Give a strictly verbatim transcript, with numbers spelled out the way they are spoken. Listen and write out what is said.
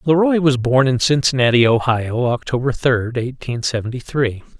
Leroy was born in Cincinnati, Ohio, October third, eighteen seventy-three.